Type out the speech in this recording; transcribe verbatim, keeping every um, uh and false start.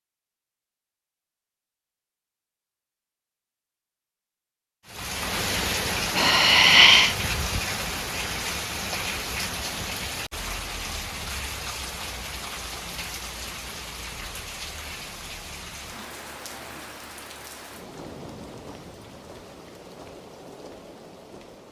(no speech)